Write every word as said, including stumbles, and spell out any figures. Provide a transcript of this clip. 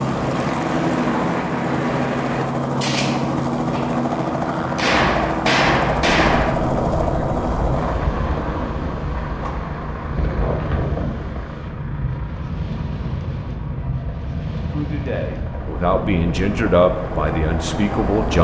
Through the day, without being gingered up by the unspeakable